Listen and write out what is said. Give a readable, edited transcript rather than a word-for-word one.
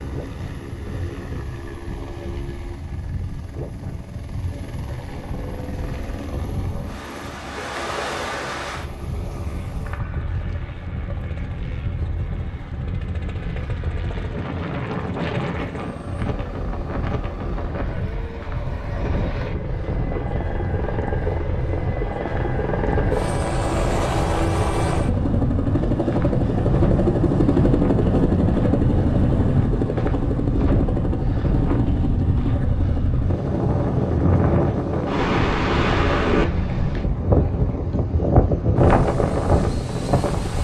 (no speech)